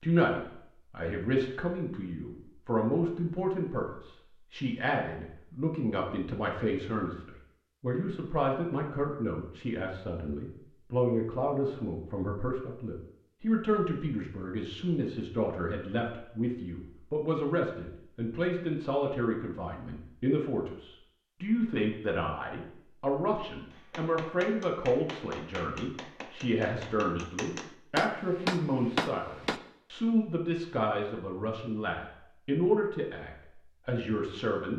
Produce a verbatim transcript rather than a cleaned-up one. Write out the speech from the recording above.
Tonight, I have risked coming to you for a most important purpose," she added, looking up into my face earnestly. "Were you surprised at my curt note?" she asked suddenly, blowing a cloud of smoke from her pursed-up lip. "He returned to Petersburg as soon as his daughter had left with you, but was arrested and placed in solitary confinement in the fortress. Do you think that I, a Russian, am afraid of a cold sleigh journey?" she asked earnestly. After a few moments' silence, assumed the disguise of a Russian lad in order to act as your servant